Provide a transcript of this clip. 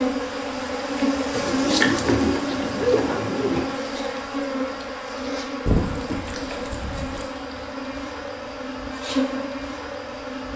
(no speech)